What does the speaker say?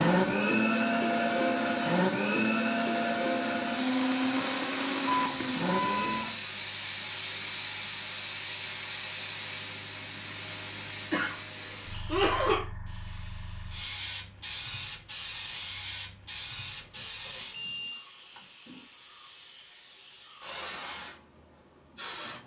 (no speech)